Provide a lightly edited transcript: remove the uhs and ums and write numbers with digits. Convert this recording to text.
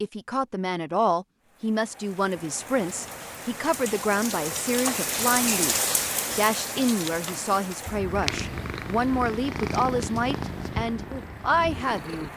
If he caught the man at all, he must do one of his sprints. He covered the ground by a series of flying leaps, dashed in where he saw his prey rush. One more leap with all his might, and I have you.